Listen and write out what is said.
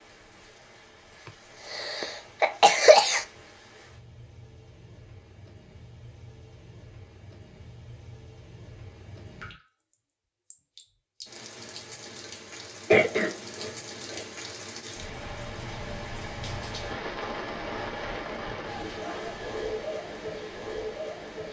(no speech)